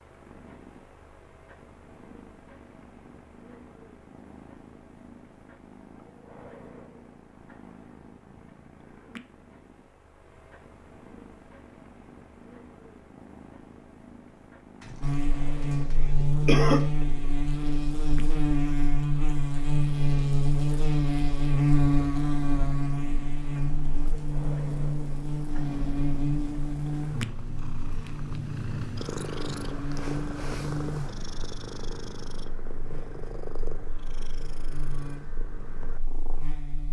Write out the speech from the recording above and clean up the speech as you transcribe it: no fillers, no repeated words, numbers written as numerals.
(no speech)